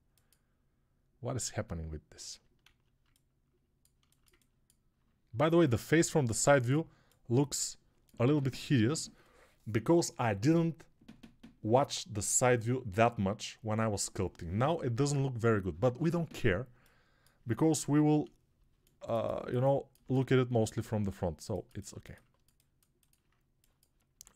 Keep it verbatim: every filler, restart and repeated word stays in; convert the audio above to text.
What is happening with this? By the way, the face from the side view looks a little bit hideous because I didn't watch the side view that much when I was sculpting. Now it doesn't look very good, but we don't care because we will, uh, you know, look at it mostly from the front, so it's okay.